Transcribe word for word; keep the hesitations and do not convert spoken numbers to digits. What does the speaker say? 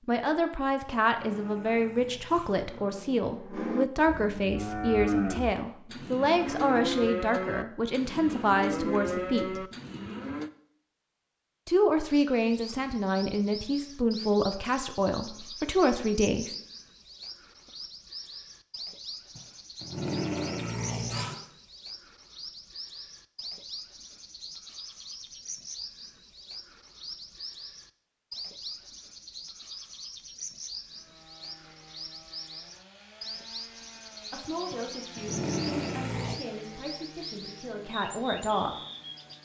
My other prize cat is of a very rich chocolate or seal, with darker face, ears, and tail; the legs are a shade darker, which intensifies towards the feet. Two or three grains of santonine in a teaspoonful of castor oil, for two or three days. A small dose of juice contained under the skin is quite sufficient to kill a cat or a dog.